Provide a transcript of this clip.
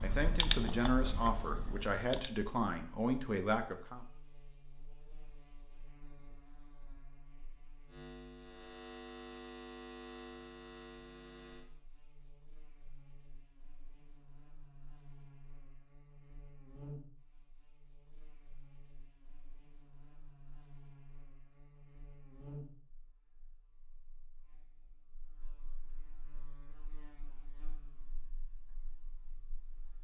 I thanked him for the generous offer, which I had to decline owing to a lack of confidence.